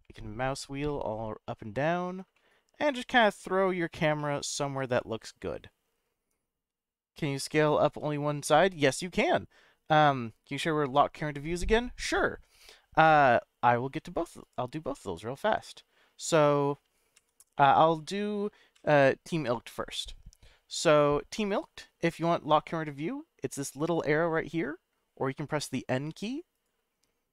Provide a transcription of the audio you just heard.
You can mouse wheel all up and down, and just kind of throw your camera somewhere that looks good. Can you scale up only one side? Yes, you can. Can you show where lock camera to views again? Sure. I will get to both. I'll do both of those real fast. So I'll do Team Ilked first. So Team Ilked, if you want lock camera to view, it's this little arrow right here, or you can press the N key.